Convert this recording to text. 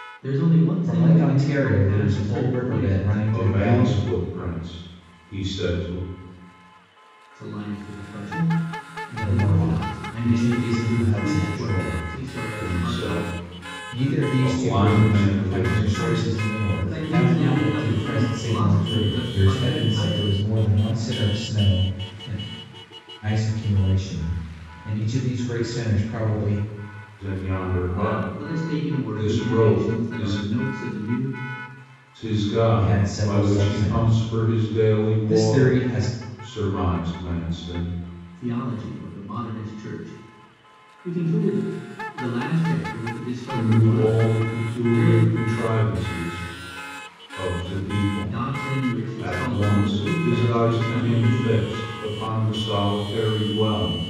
Unlike Ontario, there is a full riverbed running through the valley. Footprints, he said to him. To line for the question. And Jimmy who has control himself. Neither of these two are sources anymore. Now to the present state of the truth, there is evidence that there was more than one center of snow and ice accumulation. And each of these great centers probably then yonder this road is tis God, by which he comes for his daily walk. This theory has surmised Lanston. Theology of the modernist church. We concluded the last chapter with the discovery of all the peculiar contrivances of the people. At once his eyes became fixed upon the solitary dwelling